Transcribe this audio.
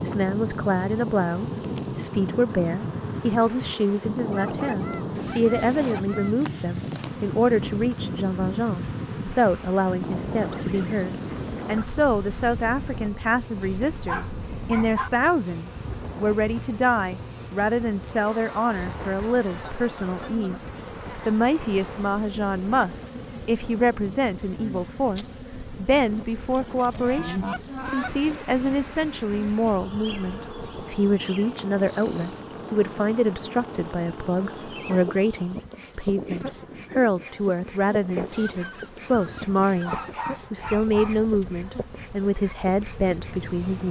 This man was clad in a blouse. His feet were bare. He held his shoes in his left hand. He had evidently removed them in order to reach Jean Valjean, without allowing his steps to be heard. And so the South African passive resistors, in their thousands, were ready to die rather than sell their honor for a little personal ease. The mightiest Mahajan must, if he represents an evil force, bend before cooperation, conceived as an essentially moral movement. If he were to reach another outlet, he would find it obstructed by a plug or a grating pavement, hurled to earth rather than seated, close to Marius, who still made no movement, and with his head bent between his knees.